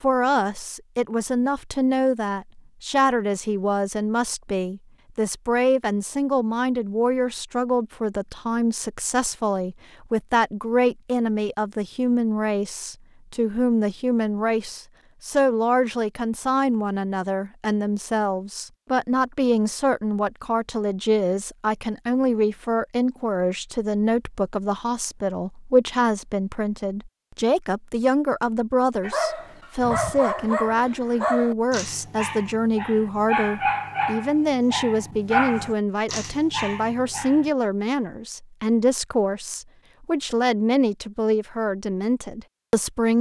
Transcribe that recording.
For us, it was enough to know that, shattered as he was and must be, this brave and single-minded warrior struggled for the time successfully with that great enemy of the human race, to whom the human race so largely consign one another and themselves. But not being certain what cartilage is, I can only refer inquirers to the notebook of the hospital, which has been printed. Jacob, the younger of the brothers, fell sick and gradually grew worse as the journey grew harder. Even then she was beginning to invite attention by her singular manners and discourse, which led many to believe her demented. The spring